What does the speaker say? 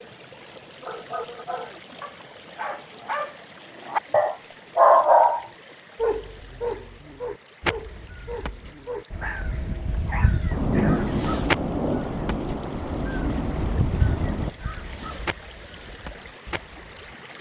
(no speech)